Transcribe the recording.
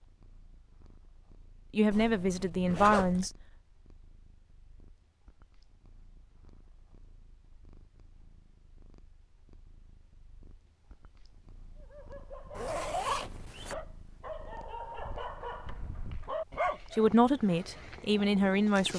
You have never visited the environs. She would not admit, even in her inmost